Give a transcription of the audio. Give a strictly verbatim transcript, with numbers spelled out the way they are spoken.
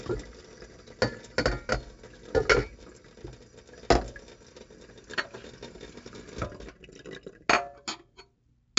(no speech)